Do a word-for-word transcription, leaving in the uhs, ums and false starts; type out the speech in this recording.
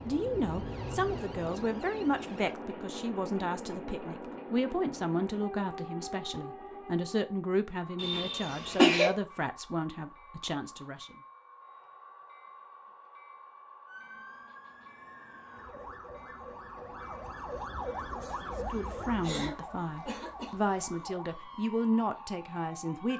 Do you know, some of the girls were very much vexed because she wasn't asked to the picnic. We appoint someone to look after him specially, and a certain group have him in their charge, so the other frats won't have a chance to rush him. Stood frowning at the fire. Vice, Matilda, you will not take Hyacinth. We